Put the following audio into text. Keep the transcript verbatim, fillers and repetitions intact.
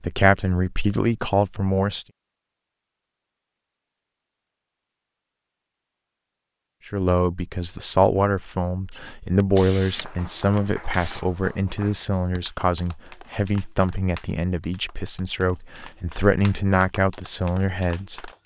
The captain repeatedly called for more steam. Low because the salt water foamed in the boilers and some of it passed over into the cylinders, causing heavy thumping at the end of each piston stroke and threatening to knock out the cylinder heads.